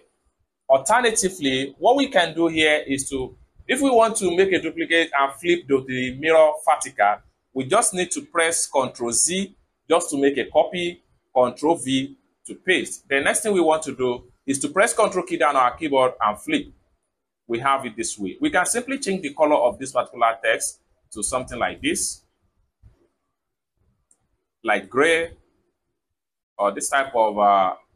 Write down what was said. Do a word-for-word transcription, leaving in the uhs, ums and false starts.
Alternatively, what we can do here is to, if we want to make a duplicate and flip to the mirror vertical, we just need to press control Z just to make a copy, control V to paste. The next thing we want to do is to press control key down on our keyboard and flip. We have it this way. We can simply change the color of this particular text to something like this, like gray, or this type of uh,